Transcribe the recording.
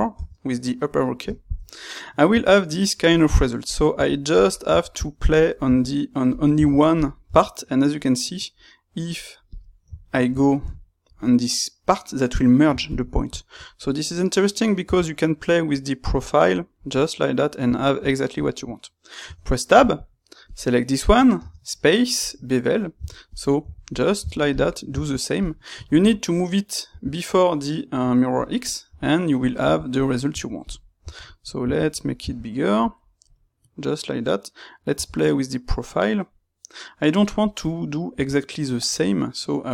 with the upper key, I will have this kind of result. So I just have to play on only one part, and as you can see, if I go on this part, that will merge the point. So this is interesting because you can play with the profile just like that and have exactly what you want. Press tab, select this one, space, bevel. So just like that, do the same. You need to move it before the mirror X, and you will have the result you want. So let's make it bigger, just like that. Let's play with the profile. I don't want to do exactly the same, so